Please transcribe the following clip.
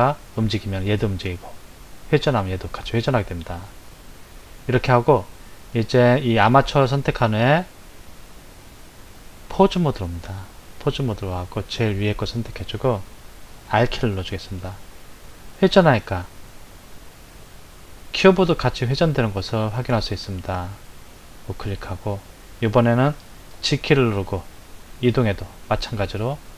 움직이면 얘도 움직이고, 회전하면 얘도 같이 회전하게 됩니다. 이렇게 하고 이제 이 아마추어 선택한 후에 포즈 모드로 옵니다. 포즈 모드로 하고 제일 위에 거 선택해주고 R키를 눌러주겠습니다. 회전하니까 키보드 같이 회전되는 것을 확인할 수 있습니다. 우클릭하고 이번에는 G키를 누르고 이동해도 마찬가지로